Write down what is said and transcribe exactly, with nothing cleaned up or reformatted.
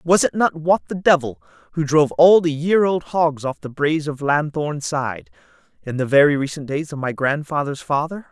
Was it not Wat the Devil who drove all the year-old hogs off the braes of Lanthorn side in the very recent days of my grandfather's father?